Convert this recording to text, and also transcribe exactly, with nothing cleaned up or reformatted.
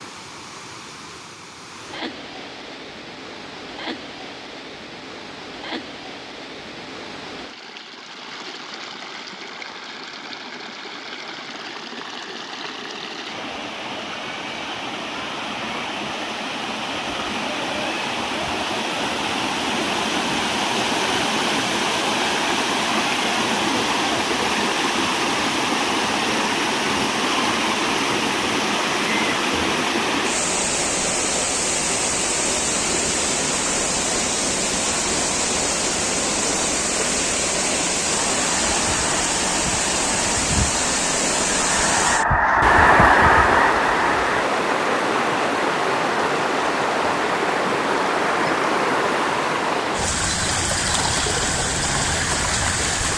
(no speech)